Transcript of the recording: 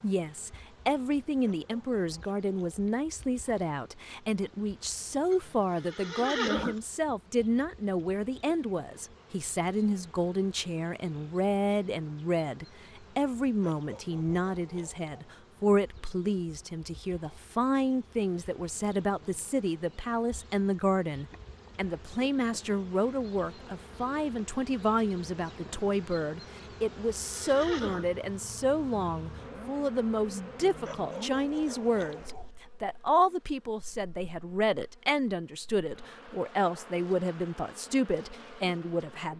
Yes, everything in the emperor's garden was nicely set out, and it reached so far that the gardener himself did not know where the end was. He sat in his golden chair and read. Every moment he nodded his head, for it pleased him to hear the fine things that were said about the city, the palace, and the garden. And the playmaster wrote a work of 25 volumes about the toy bird. It was so learned and so long, full of the most difficult Chinese words, that all the people said they had read it and understood it, or else they would have been thought stupid and would have had